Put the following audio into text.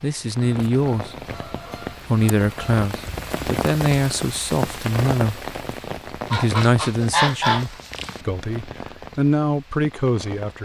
This is nearly yours. Only there are clouds, but then they are so soft and mellow. It is nicer than sunshine. Goldie, and now pretty cozy after